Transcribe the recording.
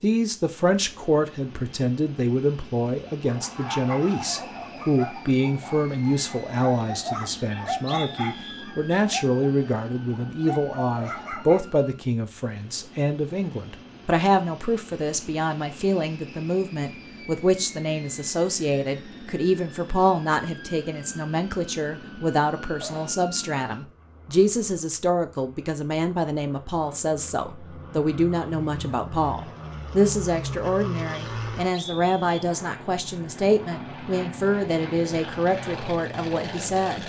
These the French court had pretended they would employ against the Genoese, who, being firm and useful allies to the Spanish monarchy, were naturally regarded with an evil eye both by the King of France and of England. But I have no proof for this beyond my feeling that the movement with which the name is associated could even for Paul not have taken its nomenclature without a personal substratum. Jesus is historical because a man by the name of Paul says so, though we do not know much about Paul. This is extraordinary, and as the rabbi does not question the statement, we infer that it is a correct report of what he said.